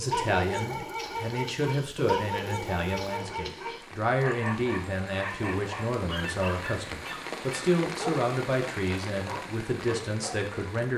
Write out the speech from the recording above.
Italian, and it should have stood in an Italian landscape, drier indeed than that to which northerners are accustomed, but still surrounded by trees and with a distance that could render